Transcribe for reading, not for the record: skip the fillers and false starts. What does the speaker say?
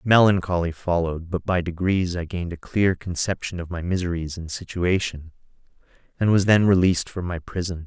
Melancholy followed, but by degrees I gained a clear conception of my miseries and situation, and was then released from my prison.